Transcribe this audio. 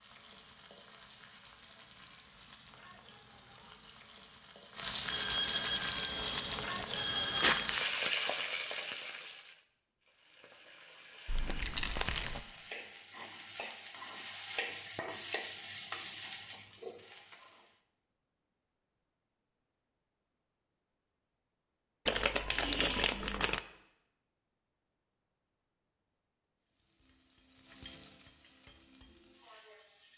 (no speech)